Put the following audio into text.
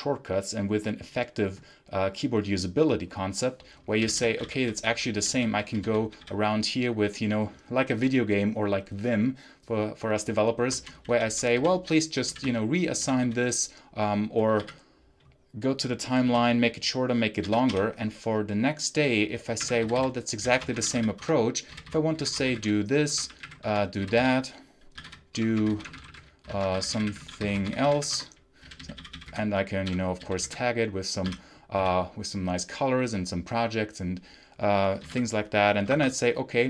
shortcuts and with an effective keyboard usability concept where you say, okay, it's actually the same. I can go around here with, you know, like a video game or like Vim for us developers, where I say, well, please just, you know, reassign this or go to the timeline, make it shorter, make it longer. And for the next day, if I say, well, that's exactly the same approach. If I want to say, do this, do that, do something else, and I can, you know, of course, tag it with some nice colors and some projects and things like that. And then I'd say, okay,